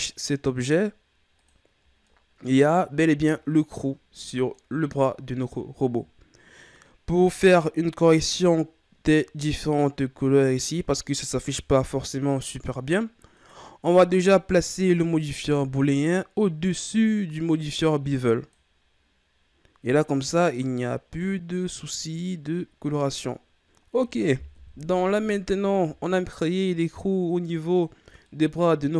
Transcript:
cet objet, il y a bel et bien le crew sur le bras de notre robot. Pour faire une correction des différentes couleurs ici, parce que ça s'affiche pas forcément super bien, on va déjà placer le modifieur booléen au-dessus du modifieur bevel. Et là, comme ça, il n'y a plus de soucis de coloration. Ok, donc là maintenant, on a créé des crews au niveau des bras de nos